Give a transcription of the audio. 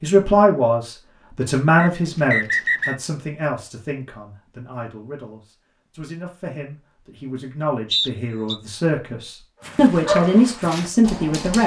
His reply was that a man of his merit had something else to think on than idle riddles. It was enough for him that he was acknowledged the hero of the circus. None of which had any strong sympathy with the rest.